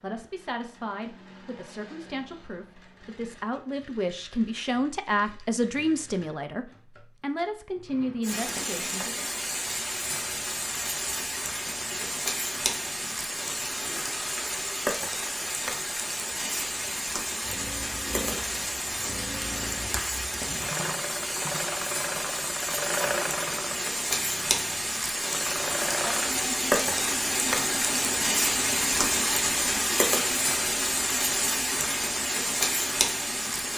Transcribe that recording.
Let us be satisfied with the circumstantial proof that this outlived wish can be shown to act as a dream stimulator, and let us continue the investigation.